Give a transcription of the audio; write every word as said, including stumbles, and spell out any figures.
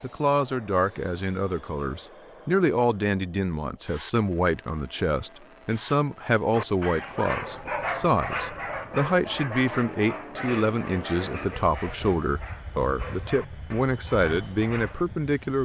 The claws are dark as in other colors. Nearly all Dandy Dinmonts have some white on the chest, and some have also white claws. Size. The height should be from eight to eleven inches at the top of shoulder, or the tip, when excited, being in a perpendicular